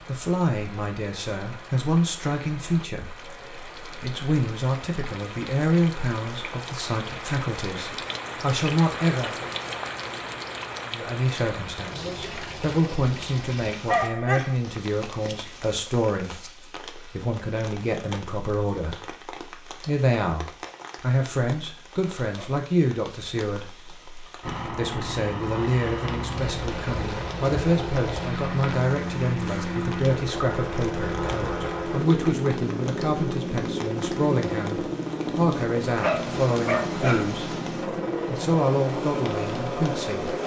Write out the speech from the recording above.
The fly, my dear sir, has one striking feature. Its wings are typical of the aerial powers of the psychic faculties. I shall not ever, under any circumstances. Several points seem to make what the American interviewer calls a story, if one could only get them in proper order. Here they are. I have friends, good friends, like you, Dr. Seward. This was said with a leer of inexpressible cunning. By the first post I got my directed envelope with a dirty scrap of paper enclosed, on which was written with a carpenter's pencil in a sprawling hand, "Parker is at following clues," and so I'll all dawdle in and quincy.